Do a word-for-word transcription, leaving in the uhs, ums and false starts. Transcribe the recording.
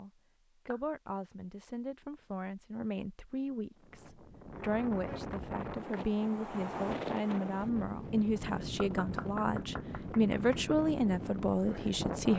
gilbert osmond descended from florence and remained three weeks, during which the fact of her being with his old friend madame Merle, in whose house she had gone to lodge, made it virtually inevitable that he should see